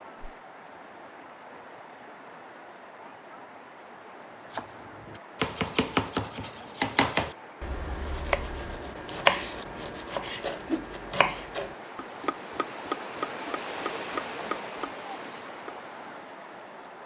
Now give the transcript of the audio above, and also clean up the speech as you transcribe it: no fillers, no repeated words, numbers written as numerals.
(no speech)